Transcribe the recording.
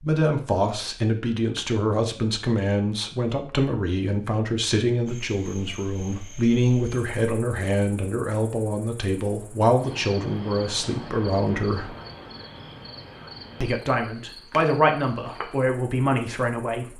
Madame Foss, in obedience to her husband's commands, went up to Marie and found her sitting in the children's room, leaning with her head on her hand and her elbow on the table, while the children were asleep around her. Pick up diamond. Buy the right number, or it will be money thrown away.